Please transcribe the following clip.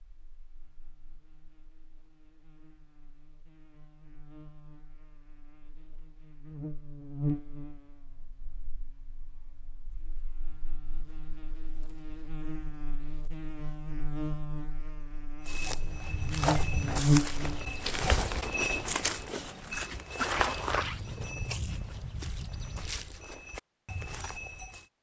(no speech)